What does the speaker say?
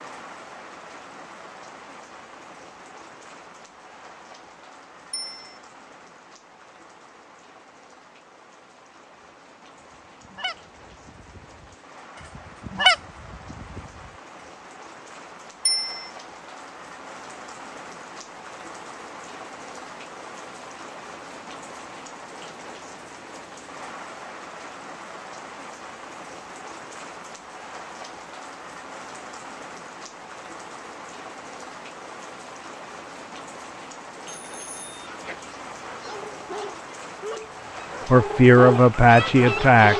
For fear of Apache attack.